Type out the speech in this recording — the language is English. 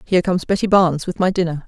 Here comes Betty Barnes with my dinner.